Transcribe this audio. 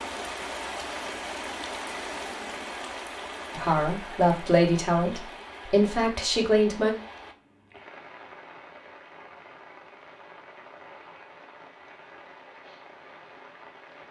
Tahara, laughed Lady Talent. In fact, she gleaned much.